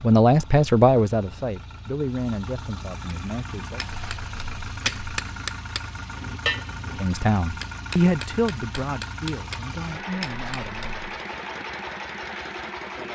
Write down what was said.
When the last passerby was out of sight, Billy ran and dressed himself in his master's Kingstown. He had tilled the broad fields and gone in and out among